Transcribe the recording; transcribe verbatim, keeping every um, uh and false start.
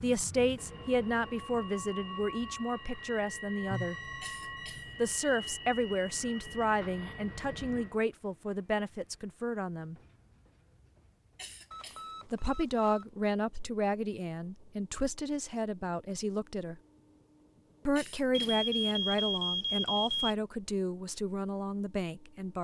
The estates he had not before visited were each more picturesque than the other. The serfs everywhere seemed thriving and touchingly grateful for the benefits conferred on them. The puppy dog ran up to Raggedy Ann and twisted his head about as he looked at her. Current carried Raggedy Ann right along, and all Fido could do was to run along the bank and bark.